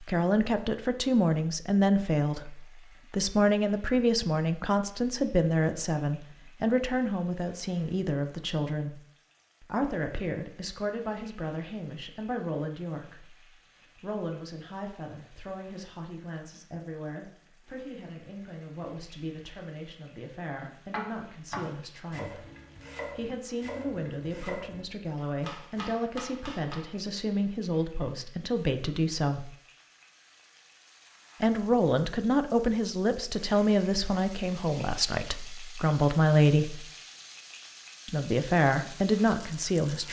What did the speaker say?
Carolyn kept it for 2 mornings and then failed. This morning and the previous morning, Constance had been there at 7 and returned home without seeing either of the children. Arthur appeared, escorted by his brother Hamish and by Roland York. Roland was in high feather, throwing his haughty glances everywhere, for he had an inkling of what was to be the termination of the affair, and did not conceal his triumph. He had seen from the window the approach of Mr. Galloway, and delicacy prevented his assuming his old post until bade to do so. "And Roland could not open his lips to tell me of this when I came home last night," grumbled my lady. Of the affair, and did not conceal his